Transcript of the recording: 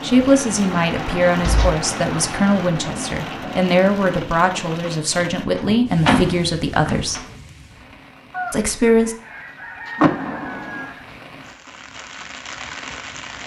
Shapeless as he might appear on his horse, that was Colonel Winchester, and there were the broad shoulders of Sergeant Whitley and the figures of the others. Experience